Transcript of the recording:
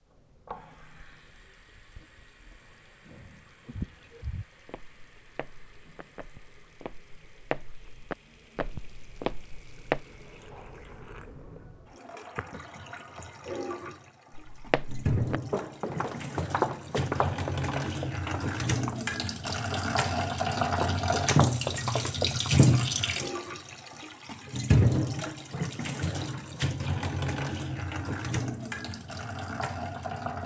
(no speech)